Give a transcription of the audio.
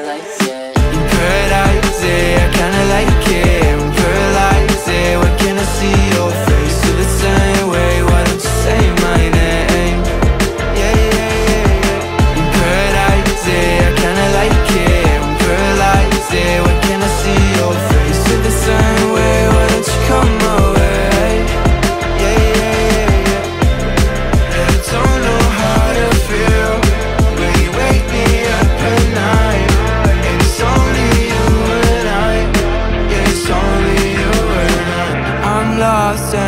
Paradise, I kinda like it. I'm paralyzed, when can I see your face? Feel the same way, why don't you say my name? Yeah, yeah, yeah, yeah. Paradise, I kinda like it. I'm paralyzed, when can I see your face? Feel the same way, why don't you come my way? Yeah, yeah, yeah, yeah. I don't know how to feel when you wake me up at night. It's only you and I. Yeah, it's only you and I. I'm lost.